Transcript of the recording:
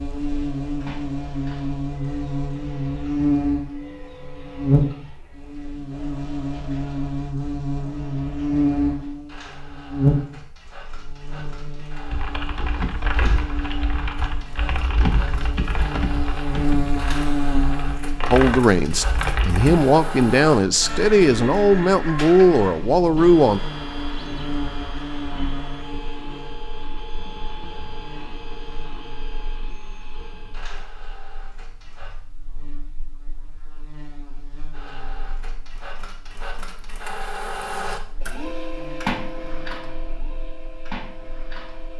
Hold the reins, and him walking down as steady as an old mountain bull or a wallaroo on.